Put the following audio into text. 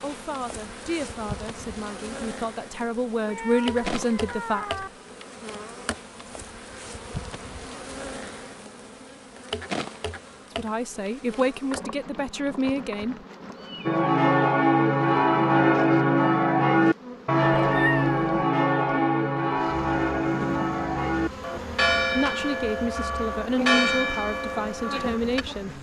Oh, Father, dear Father, said Maggie, who thought that terrible word really represented the fact. That's what I say. If Wakem was to get the better of me again... naturally gave Mrs. Tulliver an unusual power of defiance and determination.